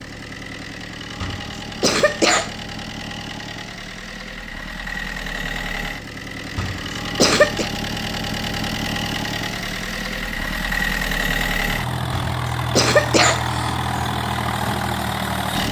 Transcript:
(no speech)